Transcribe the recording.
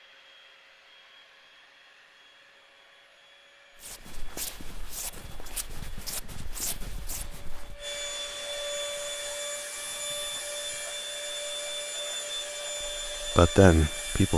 But then, people